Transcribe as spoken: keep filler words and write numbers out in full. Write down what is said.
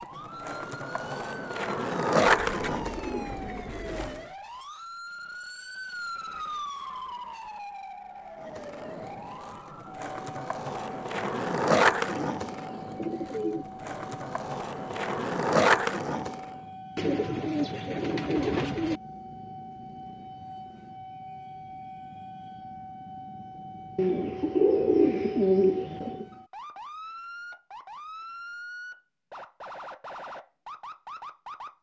(no speech)